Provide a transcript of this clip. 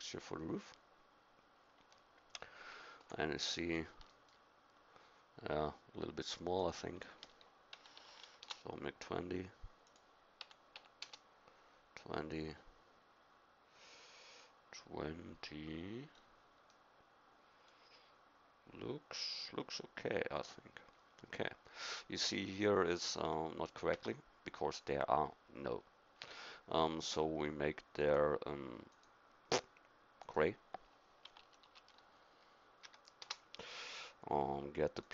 Shift remove. And see, a little bit small, I think. So make 20, 20, 20. Looks okay, I think. Okay, you see here is not correctly because there are no. So we make there gray. Get the